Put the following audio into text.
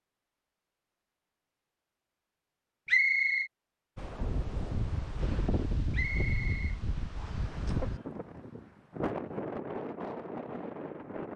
(no speech)